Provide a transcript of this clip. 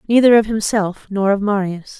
neither of himself nor of Marius.